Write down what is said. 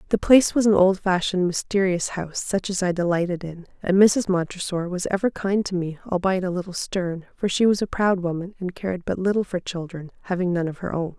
The place was an old-fashioned, mysterious house, such as I delighted in, and Mrs. Montresor was ever kind to me, albeit a little stern, for she was a proud woman and cared but little for children, having none of her own.